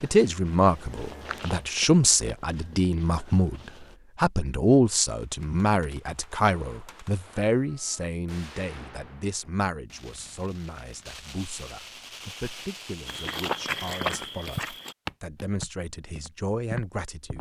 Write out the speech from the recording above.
It is remarkable that Shumse ad-Din Mahmud happened also to marry at Cairo the very same day that this marriage was solemnized at Bussorah, the particulars of which are as follow, that demonstrated his joy and gratitude